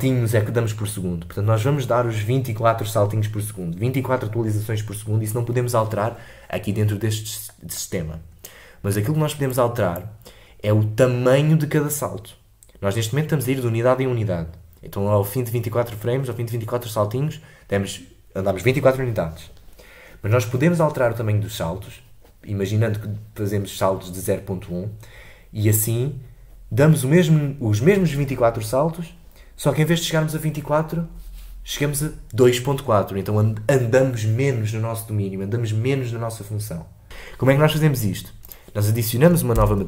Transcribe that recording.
saltinhos é que damos por segundo. Portanto, nós vamos dar os 24 saltinhos por segundo, 24 atualizações por segundo, isso não podemos alterar aqui dentro deste sistema. Mas aquilo que nós podemos alterar é o tamanho de cada salto. Nós neste momento estamos a ir de unidade em unidade. Então ao fim de 24 frames, ao fim de 24 saltinhos, andamos 24 unidades. Mas nós podemos alterar o tamanho dos saltos, imaginando que fazemos saltos de 0.1, e assim damos os mesmos 24 saltos, só que em vez de chegarmos a 24, chegamos a 2.4. Então andamos menos no nosso domínio, andamos menos na nossa função. Como é que nós fazemos isto? Nós adicionamos uma nova